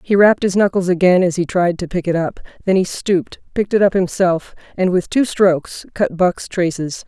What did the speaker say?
He rapped his knuckles again as he tried to pick it up. Then he stooped, picked it up himself, and with 2 strokes, cut Buck's traces.